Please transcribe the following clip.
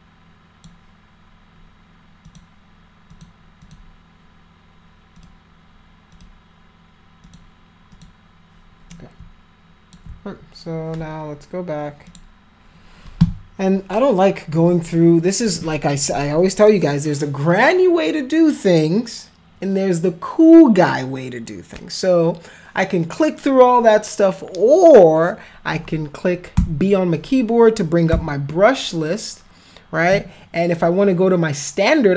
So now let's go back. And I don't like going through, this is like I always tell you guys, there's the granny way to do things and there's the cool guy way to do things. So I can click through all that stuff, or I can click B on my keyboard to bring up my brush list, right? And if I want to go to my standard,